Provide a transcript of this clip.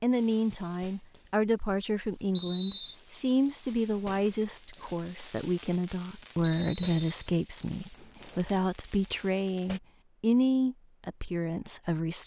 In the meantime, our departure from England seems to be the wisest course that we can adopt. Word that escapes me without betraying any appearance of restraint.